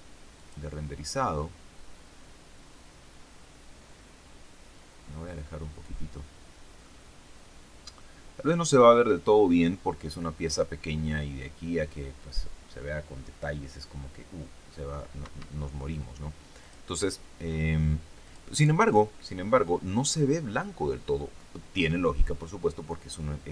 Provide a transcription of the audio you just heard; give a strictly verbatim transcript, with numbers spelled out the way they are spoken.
de renderizado. Me voy a alejar un poquitito. Tal vez no se va a ver del todo bien porque es una pieza pequeña y de aquí a que pues, se vea con detalles es como que uh, se va, no, nos morimos, ¿no? Entonces, eh, sin embargo, sin embargo, no se ve blanco del todo. Tiene lógica, por supuesto, porque es una,